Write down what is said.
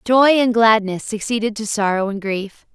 Joy and gladness succeeded to sorrow and grief.